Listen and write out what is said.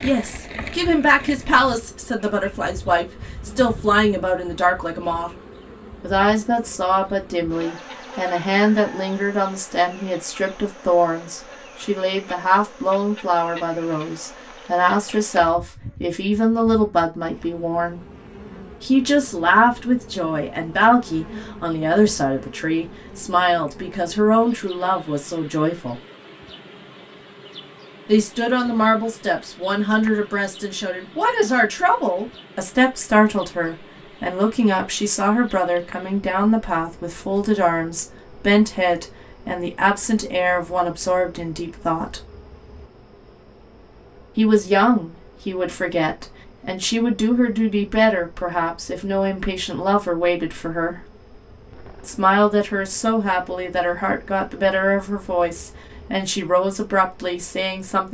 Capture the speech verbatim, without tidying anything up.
Yes, give him back his palace, said the butterfly's wife, still flying about in the dark like a moth. With eyes that saw but dimly, and a hand that lingered on the stem he had stripped of thorns, she laid the half-blown flower by the rose, and asked herself if even the little bud might be worn. He just laughed with joy, and Balki, on the other side of the tree, smiled because her own true love was so joyful. They stood on the marble steps, one hundred abreast, and shouted, "What is our trouble?" A step startled her, and looking up she saw her brother coming down the path with folded arms, bent head, and the absent air of one absorbed in deep thought. He was young, he would forget, and she would do her duty better, perhaps, if no impatient lover waited for her. Smiled at her so happily that her heart got the better of her voice, and she rose abruptly, saying something